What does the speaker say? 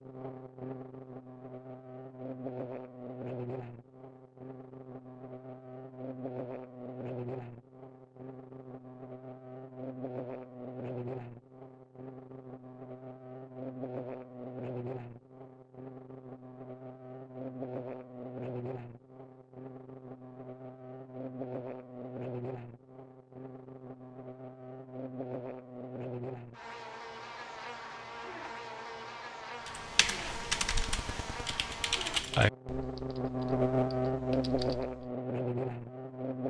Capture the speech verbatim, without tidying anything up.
I